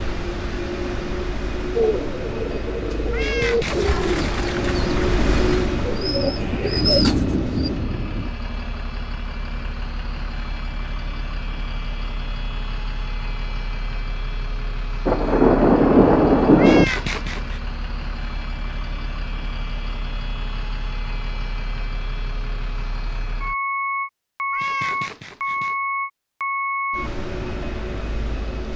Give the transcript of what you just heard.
(no speech)